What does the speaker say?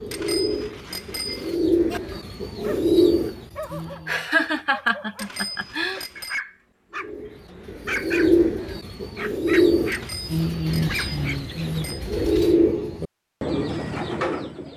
(no speech)